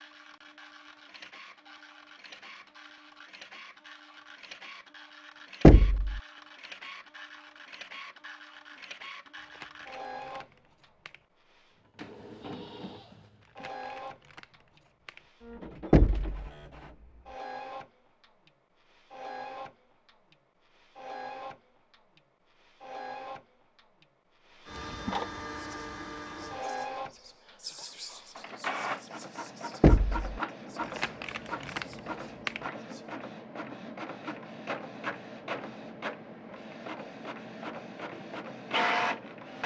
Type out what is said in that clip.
(no speech)